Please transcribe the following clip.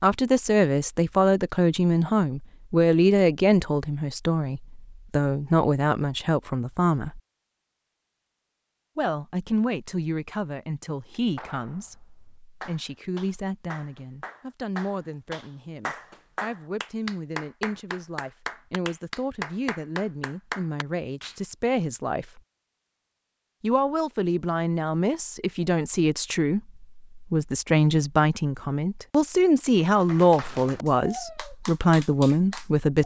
After the service, they followed the clergyman home, where Lida again told him her story, though not without much help from the farmer. "Well, I can wait till you recover until he comes." And she coolly sat down again. "I've done more than threaten him. I've whipped him within an inch of his life, and it was the thought of you that led me, in my rage, to spare his life." "You are willfully blind now, miss, if you don't see it's true," was the stranger's biting comment. "We'll soon see how lawful it was," replied the woman, with a bitter